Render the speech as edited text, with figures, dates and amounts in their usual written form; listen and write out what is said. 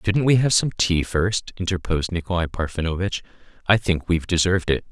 Didn't we have some tea first? Interposed Nikolai Parfenovitch. I think we've deserved it.